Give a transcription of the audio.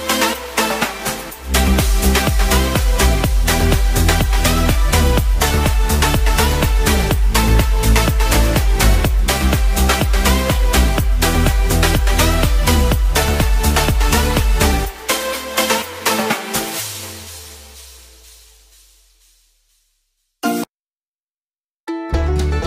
(no speech)